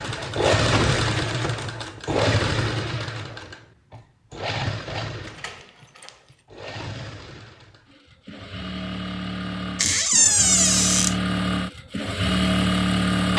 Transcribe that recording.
(no speech)